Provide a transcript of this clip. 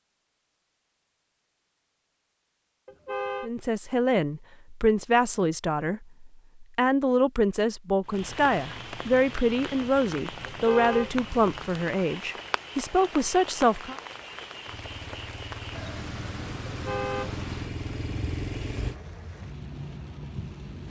Princess Helene, Prince Vasily's daughter, and the little Princess Bolkonskaya, very pretty and rosy, though rather too plump for her age. He spoke with such self-confidence.